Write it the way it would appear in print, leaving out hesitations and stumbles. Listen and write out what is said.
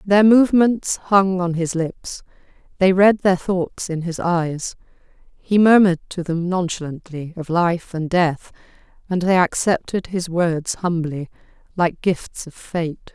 Their movements hung on his lips. They read their thoughts in his eyes. He murmured to them nonchalantly of life and death, and they accepted his words humbly, like gifts of fate.